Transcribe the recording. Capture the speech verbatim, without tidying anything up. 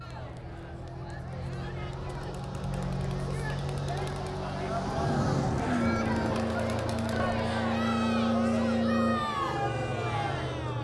(no speech)